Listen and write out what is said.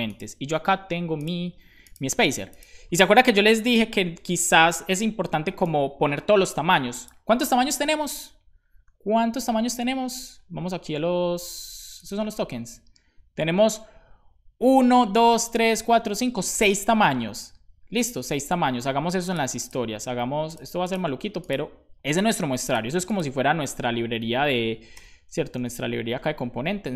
Y yo acá tengo mi spacer. Y se acuerda que yo les dije que quizás es importante como poner todos los tamaños. ¿Cuántos tamaños tenemos? ¿Cuántos tamaños tenemos? Vamos aquí a los... Estos son los tokens. Tenemos 1, 2, 3, 4, 5, 6 tamaños. Listo, 6 tamaños. Hagamos eso en las historias. Hagamos... Esto va a ser maluquito, pero ese es nuestro muestrario. Eso es como si fuera nuestra librería de... ¿Cierto? Nuestra librería acá de componentes.